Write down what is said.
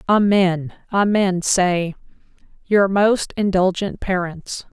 Amen. Amen. Say, your most indulgent parents.